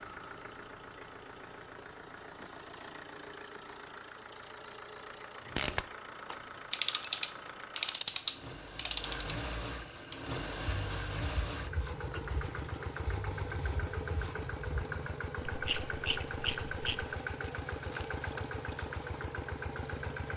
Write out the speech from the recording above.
(no speech)